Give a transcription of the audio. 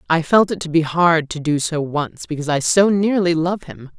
I felt it to be hard to do so once, because I so nearly love him.